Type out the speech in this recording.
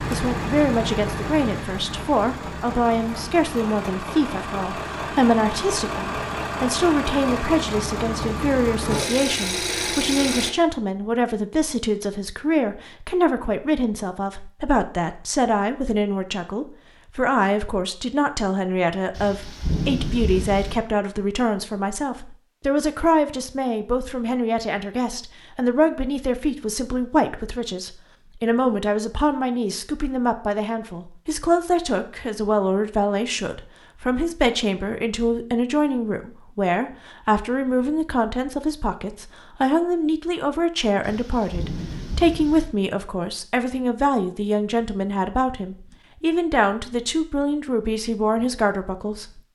This went very much against the grain at first, for, although I am scarcely more than a thief after all, I am an artistic one, and still retain the prejudice against inferior association, which an English gentleman, whatever the vicissitudes of his career, can never quite rid himself of. About that, said I, with an inward chuckle, for I, of course, did not tell Henrietta of 8 beauties I had kept out of the returns for myself. There was a cry of dismay, both from Henrietta and her guest, and the rug beneath their feet was simply white with riches. In a moment I was upon my knees, scooping them up by the handful. His clothes I took, as a well-ordered valet should, from his bedchamber into an adjoining room, where, after removing the contents of his pockets, I hung them neatly over a chair and departed, taking with me, of course, everything of value the young gentleman had about him, even down to the 2 brilliant rubies he wore in his garter buckles.